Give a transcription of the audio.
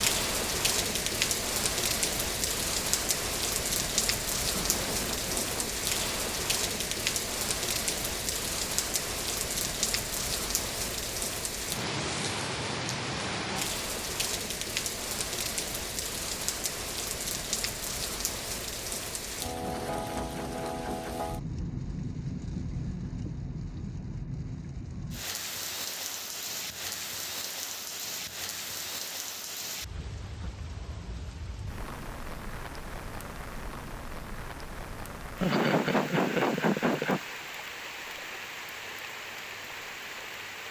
(no speech)